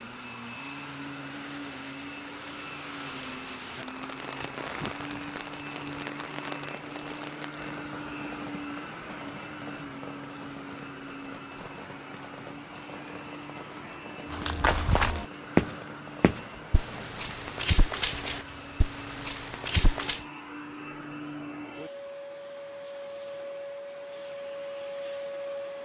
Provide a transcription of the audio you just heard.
Good